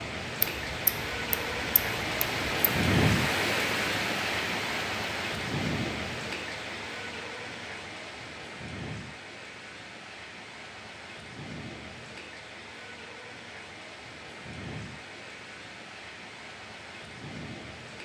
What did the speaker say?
(no speech)